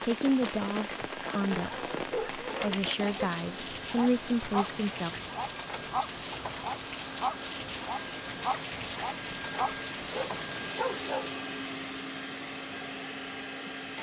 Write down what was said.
Taking the dogs on the as a sure guide, Henry composed himself.